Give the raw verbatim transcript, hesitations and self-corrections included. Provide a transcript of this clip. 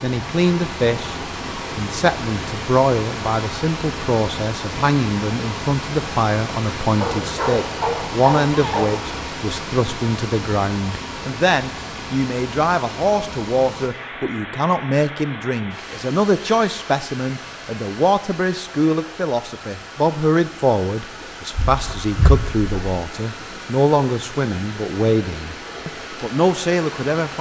Then he cleaned the fish and set them to broil by the simple process of hanging them in front of the fire on a pointed stick, one end of which was thrust into the ground. And then you may drive a horse to water, but you cannot make him drink, is another choice specimen of the Waterbury School of Philosophy. Bob hurried forward as fast as he could through the water, no longer swimming but wading. But no sailor could ever